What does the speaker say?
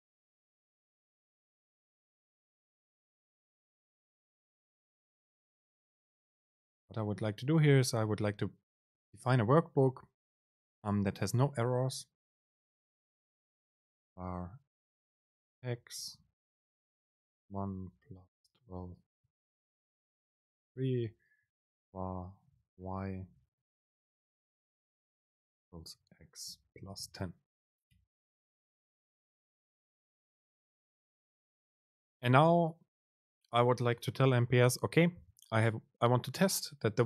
What I would like to do here is I would like to define a workbook that has no errors. X 1 plus 12 3 var y equals x plus 10. And now I would like to tell MPS, okay, I want to test that the